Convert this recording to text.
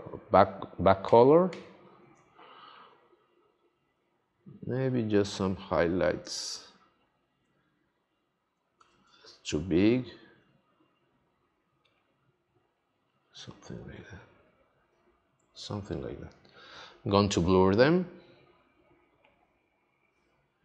back color. Maybe just some highlights. It's too big. Something like that. Something like that. I'm going to blur them.